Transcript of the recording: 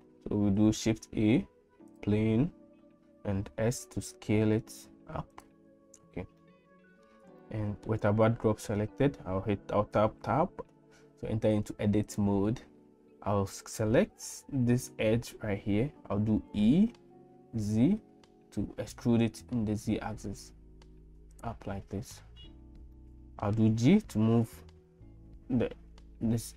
So we'll do Shift A, plane, and S to scale it up. Okay, and with our backdrop selected, I'll tap tab to enter into edit mode. I'll select this edge right here. I'll do E, Z to extrude it in the Z axis up like this. I'll do G to move this